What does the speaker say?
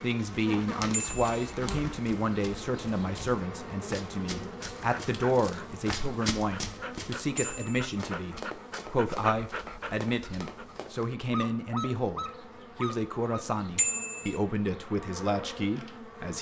Things being on this wise, there came to me one day certain of my servants, and said to me, At the door is a pilgrim wight, who seeketh admission to thee. Quoth I, Admit him. So he came in, and behold, he was a Khorasani. He opened it with his latchkey, as